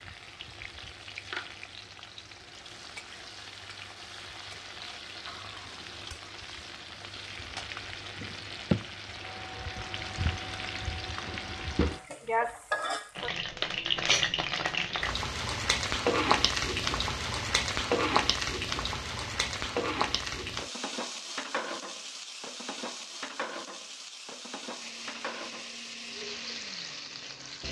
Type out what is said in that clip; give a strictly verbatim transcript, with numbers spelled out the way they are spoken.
Gel.